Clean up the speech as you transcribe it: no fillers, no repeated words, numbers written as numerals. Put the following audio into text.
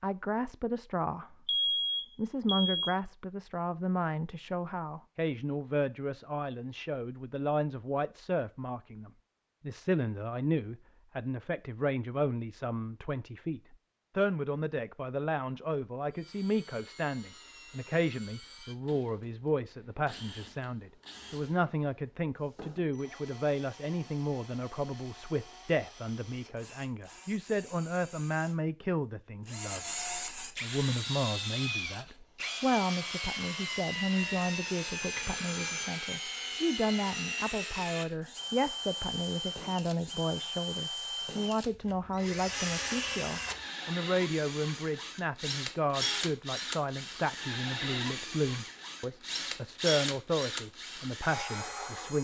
I grasp at a straw. Mrs. Munger grasped at a straw of the mine to show how. Occasional verdurous islands showed, with the lines of white surf marking them. This cylinder, I knew, had an effective range of only some 20 feet. Sternward on the deck by the lounge oval I could see Miko standing, and occasionally the roar of his voice at the passengers sounded. There was nothing I could think of to do which would avail us anything more than a probable swift death under Miko's anger. You said on Earth a man may kill the thing he loves. A woman of Mars may do that. Well, Mr. Putney, he said when he joined the group of which Putney was the center. You've done that in apple pie order. Yes, said Putney with his hand on his boy's shoulder. He wanted to know how you liked the Mercutio. On the radio room bridge, Snap and his guards stood like silent statues in the blue-lit gloom. A stern authority and the passion was swinging.